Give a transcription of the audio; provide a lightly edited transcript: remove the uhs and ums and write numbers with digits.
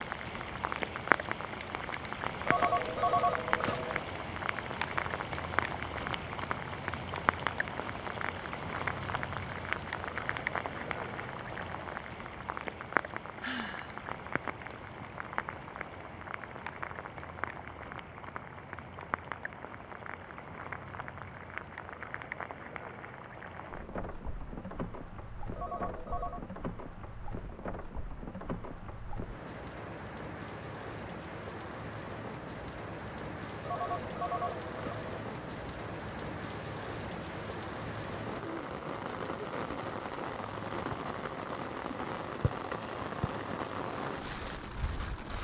(no speech)